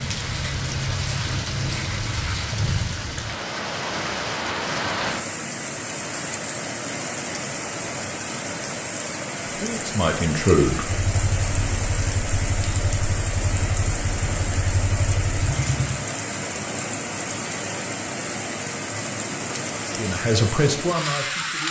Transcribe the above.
Thoughts might intrude. Has oppressed one.